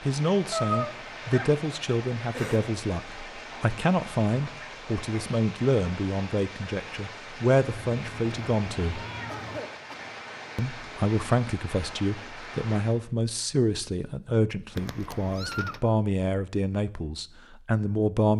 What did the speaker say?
Here's an old saying, the devil's children have the devil's luck. I cannot find, or to this moment learn beyond vague conjecture, where the French fleet had gone to. I will frankly confess to you that my health most seriously and urgently requires the balmy air of dear Naples, and the more balmy